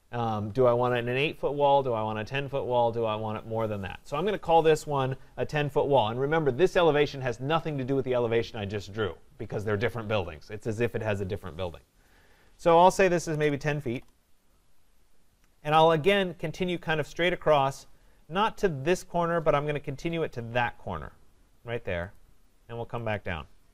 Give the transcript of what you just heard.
Do I want it in an 8-foot wall? Do I want a 10-foot wall? Do I want it more than that? So I'm going to call this one a 10-foot wall. And remember, this elevation has nothing to do with the elevation I just drew because they're different buildings. It's as if it has a different building. So I'll say this is maybe 10 feet. And I'll again continue kind of straight across, not to this corner, but I'm going to continue it to that corner right there. And we'll come back down.